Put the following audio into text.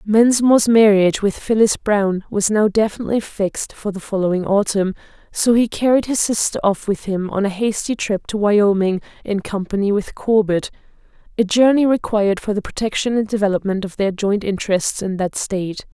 Mensmore's marriage with Phyllis Brown was now definitely fixed for the following autumn, so he carried his sister off with him on a hasty trip to Wyoming in company with Corbett, a journey required for the protection and development of their joint interests in that state.